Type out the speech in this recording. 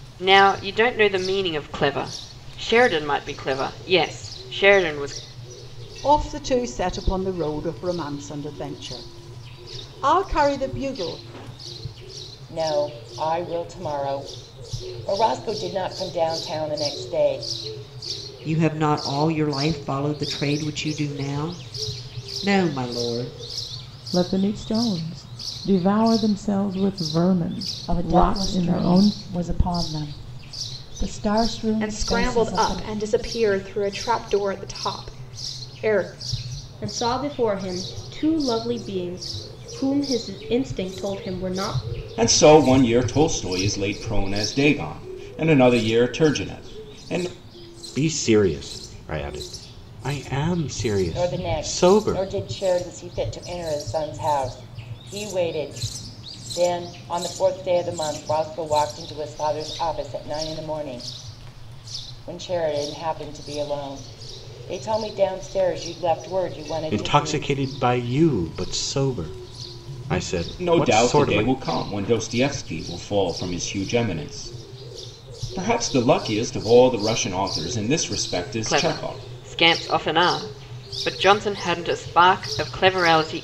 Now, you don't know the meaning of clever. Sheridan might be clever. Yes, Sheridan was... Off the two set upon the road of romance and adventure. I'll carry the bugle. No, I will tomorrow. Orozco did not come downtown the next day. You have not all your life followed the trade which you do now? No, my lord. Let the new stones devour themselves with vermin, of a deathless in their own was upon them. The star-strewn and scrambled up and disappeared through a trapdoor at the top. Eric and saw before him two lovely beings, whom his instinct told him were not. And so 1 year Tolstoy is laid prone as Dagon, and another year Turgenev, and... Be serious, I added. I am serious. Nor the next. Sober. Nor did Sheridan see fit to enter his son's house. He waited. Then, on the 4th day of the month, Roscoe walked into his father's office at 9 in the morning, when Sheridan happened to be alone. They told me downstairs you'd left word you wanted intoxicated by you, but sober. I said, no doubt the day will come when Dostoevsky will fall from his huge eminence. Perhaps the luckiest of all the Russian authors in this respect is Chekhov. Scamps often are, but Johnson hadn't a spark of cleverality